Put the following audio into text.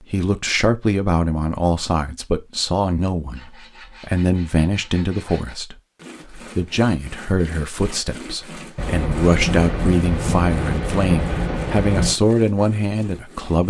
He looked sharply about him on all sides, but saw no one, and then vanished into the forest. The giant heard her footsteps, and rushed out breathing fire and flame, having a sword in one hand and a club